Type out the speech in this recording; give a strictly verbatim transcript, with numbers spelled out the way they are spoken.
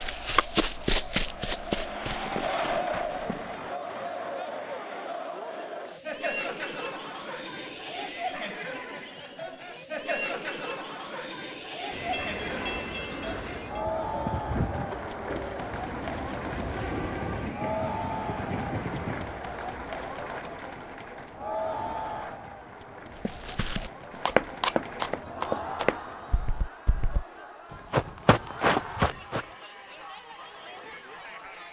(no speech)